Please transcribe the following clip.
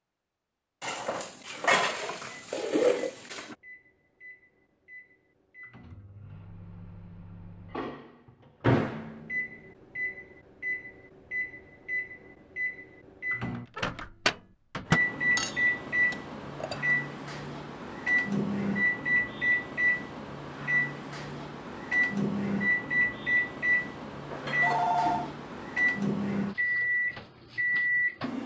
(no speech)